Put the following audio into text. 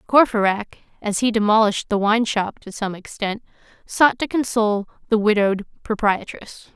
Courfeyrac, as he demolished the wine shop to some extent, sought to console the widowed proprietress.